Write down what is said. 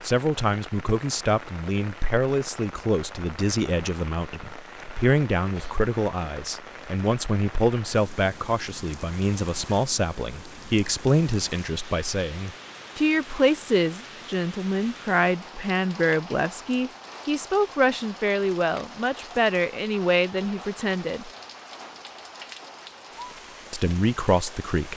Several times Mukoki stopped and leaned perilously close to the dizzy edge of the mountain, peering down with critical eyes, and once when he pulled himself back cautiously by means of a small sapling, he explained his interest by saying, "To your places, gentlemen," cried Pan Vrublevsky. He spoke Russian fairly well, much better, anyway, than he pretended. And recrossed the creek.